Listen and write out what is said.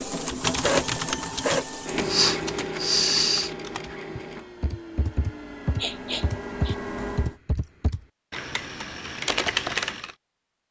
(no speech)